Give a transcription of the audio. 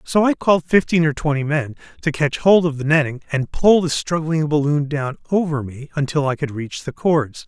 So I called 15 or 20 men to catch hold of the netting and pull the struggling balloon down over me until I could reach the cords.